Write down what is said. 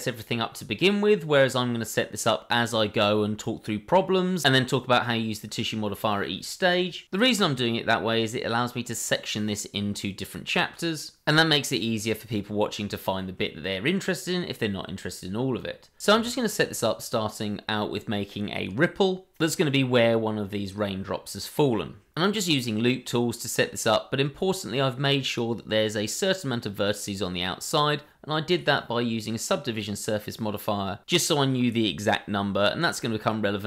everything up to begin with, whereas I'm going to set this up as I go and talk through problems and then talk about how you use the tissue modifier at each stage. The reason I'm doing it that way is it allows me to section this into different chapters, and that makes it easier for people watching to find the bit that they're interested in if they're not interested in all of it. So I'm just going to set this up starting out with making a ripple that's going to be where one of these raindrops has fallen. And I'm just using loop tools to set this up, but importantly I've made sure that there's a certain amount of vertices on the outside, and I did that by using a subdivision surface modifier just so I knew the exact number, and that's going to become relevant